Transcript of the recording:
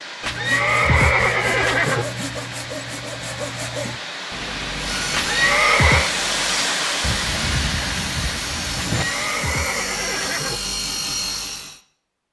(no speech)